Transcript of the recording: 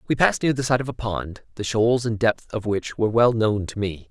We passed near the side of a pond, the shoals and depth of which were well known to me.